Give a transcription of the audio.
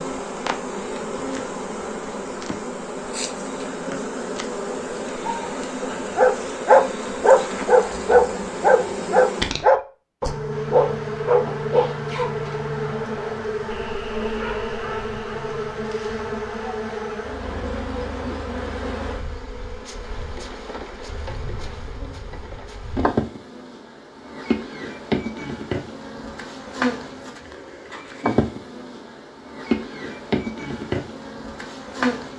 (no speech)